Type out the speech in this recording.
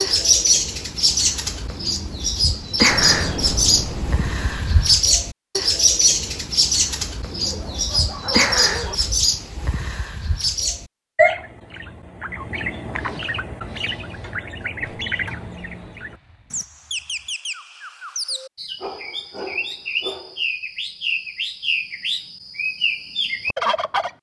(no speech)